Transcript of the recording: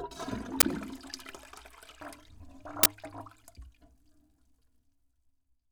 (no speech)